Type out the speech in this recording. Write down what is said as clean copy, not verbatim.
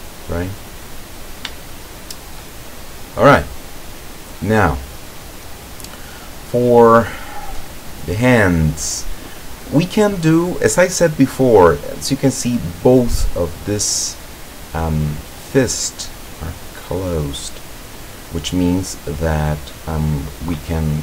right? All right. Now, for the hands, we can do, as I said before, as you can see, both of this fist are closed, which means that we can